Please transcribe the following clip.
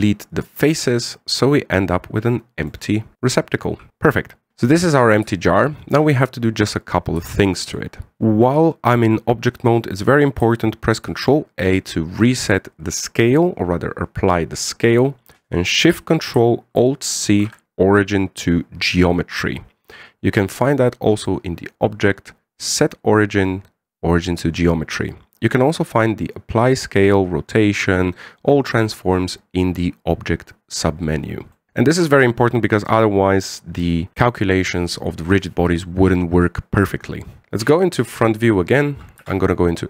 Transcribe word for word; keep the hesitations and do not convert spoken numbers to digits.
delete the faces, so we end up with an empty receptacle. Perfect. So this is our empty jar. Now we have to do just a couple of things to it. While I'm in object mode, it's very important to press control A to reset the scale, or rather apply the scale, and shift control alt C origin to geometry. You can find that also in the object, set origin, origin to geometry. You can also find the apply scale, rotation, all transforms in the object submenu. And this is very important because otherwise the calculations of the rigid bodies wouldn't work perfectly. Let's go into front view again. I'm going to go into